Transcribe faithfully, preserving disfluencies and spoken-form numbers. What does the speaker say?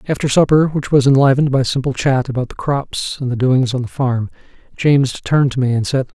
After supper, which was enlivened by simple chat about the crops and the doings on the farm, James turned to me and said,